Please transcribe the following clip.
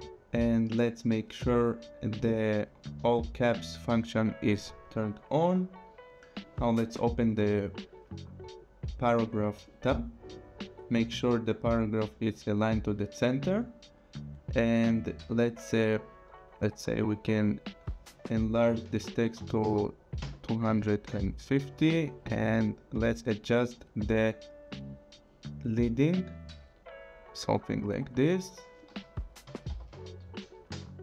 and let's make sure the all caps function is turned on. Now let's open the paragraph tab. Make sure the paragraph is aligned to the center, and let's say we can enlarge this text to 250, and let's adjust the leading, something like this.